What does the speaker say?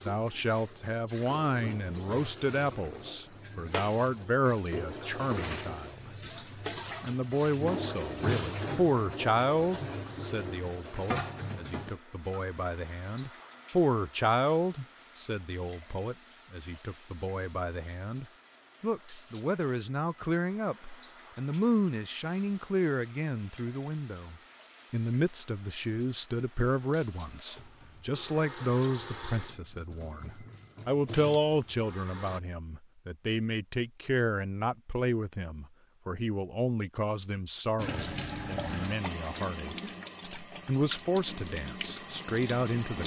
Thou shalt have wine and roasted apples, for thou art verily a charming child." And the boy was so, really. "Poor child!" said the old poet, as he took the boy by the hand. "Poor child!" said the old poet, as he took the boy by the hand. "Look, the weather is now clearing up, and the moon is shining clear again through the window." In the midst of the shoes stood a pair of red ones, just like those the Princess had worn. "I will tell all children about him, that they may take care and not play with him, for he will only cause them sorrow and many a heartache," and was forced to dance straight out into the